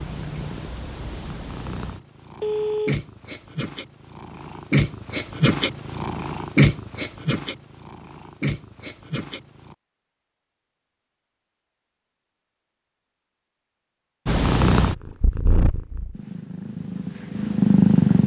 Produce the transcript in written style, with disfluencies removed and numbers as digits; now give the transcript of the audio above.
(no speech)